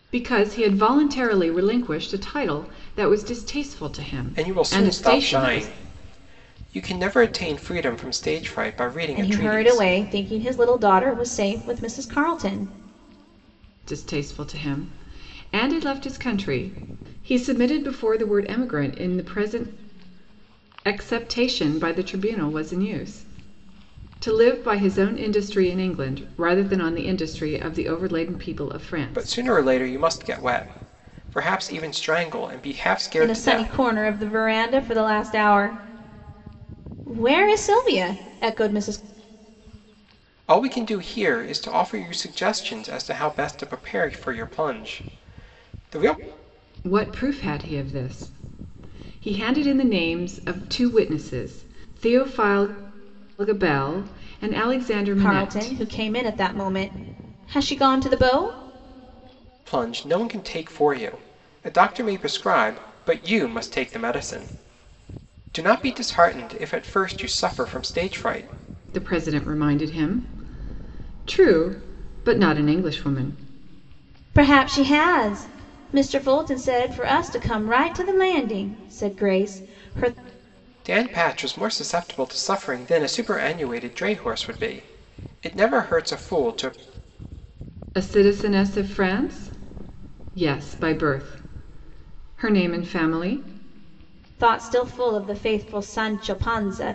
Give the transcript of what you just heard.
because he had voluntarily relinquished a title that was distasteful to him, and you will soon stop dying. You can never attain freedom from stage fright by reading a treatise. And he hurried away, thinking his little daughter was safe with Mrs. Carleton. Distasteful to him. And he left his country. He submitted before the word emigrant in the present acceptation by the tribunal was in use. To live by his own industry in England, rather than on the industry of the overladen people of France. But sooner or later you must get wet. Perhaps even strangle and be half scared to death. In a sunny corner of the veranda for the last hour. Where is Sylvia? Echoed Mrs. All we can do here is to offer you suggestions as to how best to prepare for your plunge. What proof had he of this? He handed in the names of 2 witnesses, Theophile Gabelle and Alexander Manette. Carleton, who came in at that moment. Has she gone to the bow? Plunge no one can take for you. A doctor may prescribe, but you must take the medicine. Do not be disheartened if at first you suffer from stage fright, the president reminded him. True, but not an Englishwoman. Perhaps she has. Mr. Fulton said for us to come right to the landing, said Grace. Dan Patch was more susceptible to suffering than a superannuated dray horse would be. It never hurts a fool to... A citizeness of France? Yes, by birth. Her name and family? Thought still full of the faithful Sancho Panza,